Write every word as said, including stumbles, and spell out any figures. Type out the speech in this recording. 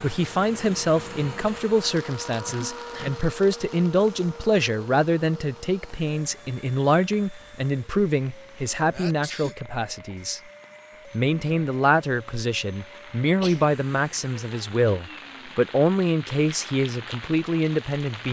where he finds himself in comfortable circumstances and prefers to indulge in pleasure rather than to take pains in enlarging and improving his happy natural capacities. Maintain the latter position merely by the maxims of his will, but only in case he is a completely independent being.